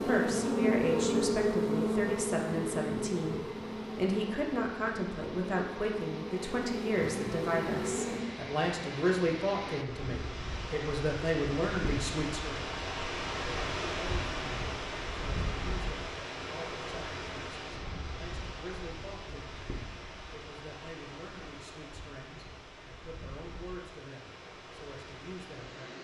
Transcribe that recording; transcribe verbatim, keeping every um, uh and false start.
First, we are aged respectively thirty-seven and seventeen, and he could not contemplate without quaking the twenty years that divide us. At last a grisly thought came to me. It was that they would learn these sweet screams. Put their own words to them so as to use them